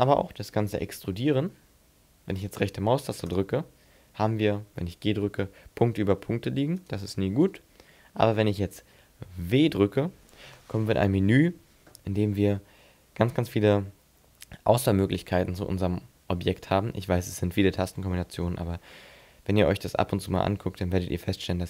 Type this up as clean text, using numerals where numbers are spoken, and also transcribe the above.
aber auch das ganze Extrudieren. Wenn ich jetzt rechte Maustaste drücke, haben wir, wenn ich G drücke, Punkte über Punkte liegen. Das ist nie gut. Aber wenn ich jetzt W drücke, kommen wir in ein Menü, in dem wir ganz, ganz viele Auswahlmöglichkeiten zu unserem Objekt haben. Ich weiß, es sind viele Tastenkombinationen, aber wenn ihr euch das ab und zu mal anguckt, dann werdet ihr feststellen, dass